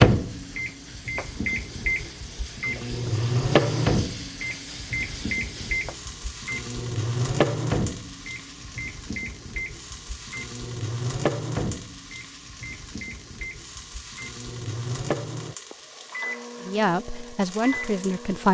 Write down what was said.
Up as one prisoner confined